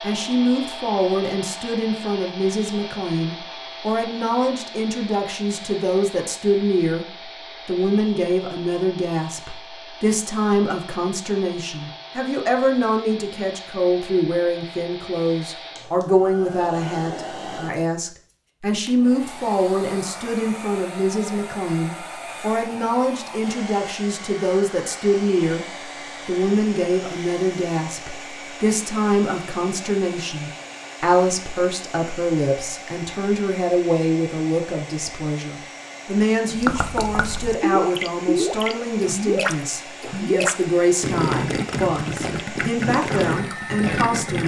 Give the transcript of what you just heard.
As she moved forward and stood in front of Mrs. McLean, or acknowledged introductions to those that stood near, the women gave another gasp, this time of consternation. Have you ever known me to catch cold through wearing thin clothes or going without a hat? I asked. As she moved forward and stood in front of Mrs. McLean, or acknowledged introductions to those that stood near, the woman gave another gasp, this time of consternation. Alice pursed up her lips and turned her head away with a look of displeasure. The man's huge form stood out with almost startling distinctness against the gray sky. It was, in background and costume,